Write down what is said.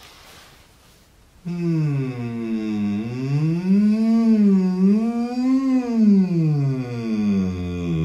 (no speech)